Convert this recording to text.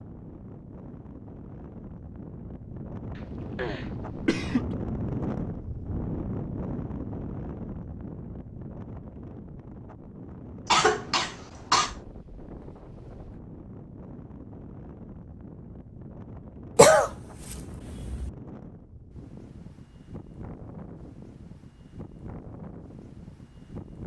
(no speech)